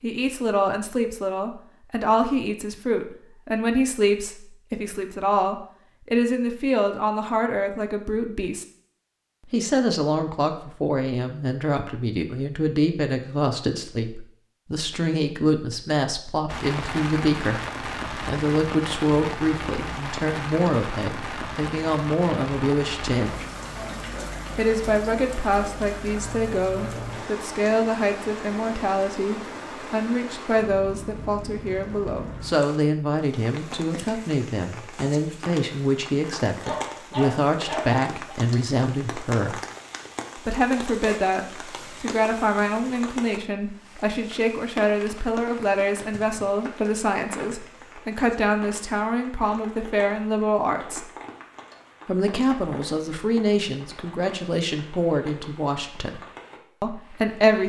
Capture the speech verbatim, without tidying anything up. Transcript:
He eats little and sleeps little, and all he eats is fruit. And when he sleeps, if he sleeps at all, it is in the field on the hard earth like a brute beast. He set his alarm clock for four a.m. and dropped immediately into a deep and exhausted sleep. The stringy, glutinous mass plopped into the beaker, and the liquid swirled briefly and turned more opaque, taking on more of a bluish tinge. It is by rugged paths like these they go, that scale the heights of immortality, unreached by those that falter here below. So they invited him to accompany them, an invitation which he accepted, with arched back and resounding purr. But heaven forbid that, to gratify my own inclination, I should shake or shatter this pillar of letters and vessel of the sciences, and cut down this towering palm of the fair and liberal arts. From the capitals of the free nations, congratulation poured into Washington. And every